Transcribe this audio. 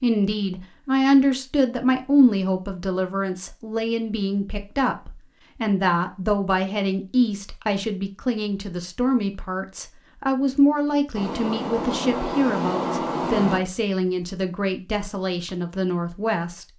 Indeed, I understood that my only hope of deliverance lay in being picked up, and that, though by heading east I should be clinging to the stormy parts, I was more likely to meet with a ship hereabouts than by sailing into the great desolation of the northwest.